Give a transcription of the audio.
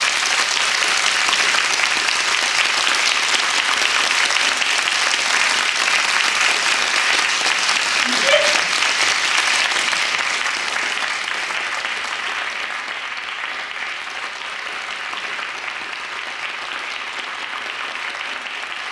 (no speech)